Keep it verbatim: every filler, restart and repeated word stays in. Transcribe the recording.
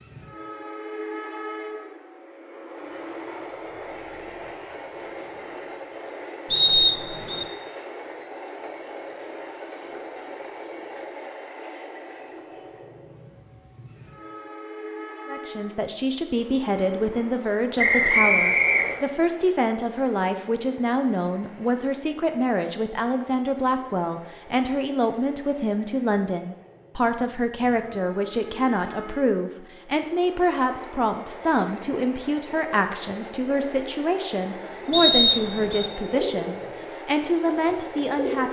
That she should be beheaded within the verge of the tower. The first event of her life which is now known was her secret marriage with Alexander Blackwell and her elopement with him to London, part of her character which it cannot approve, and may perhaps prompt some to impute her actions to her situation more than to her dispositions, and to lament the unhappy